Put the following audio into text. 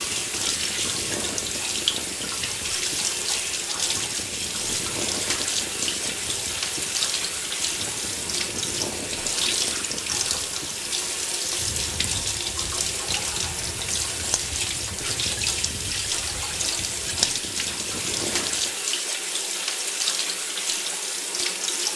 (no speech)